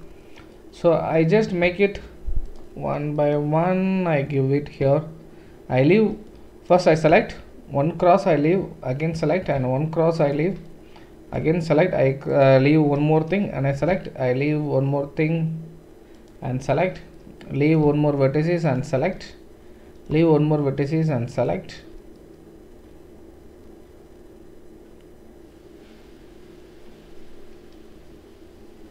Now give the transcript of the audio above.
So I just make it one by one. I give it here. I leave first. I select one cross, I leave, again select, and one cross I leave, again select. I leave one more thing and I select, I leave one more thing and select, leave one more vertices and select, leave one more vertices and select.